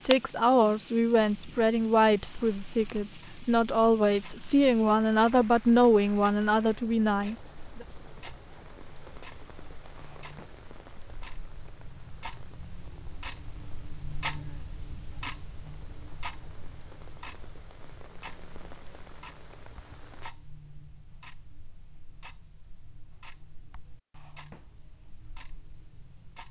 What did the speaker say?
6 hours we went spreading wide through the thicket, not always seeing one another but knowing one another to be nigh.